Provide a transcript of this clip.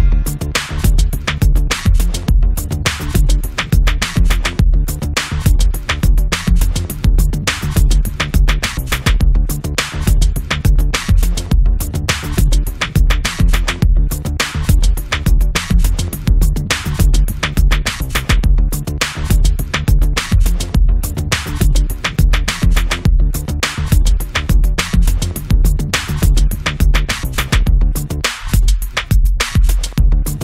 (no speech)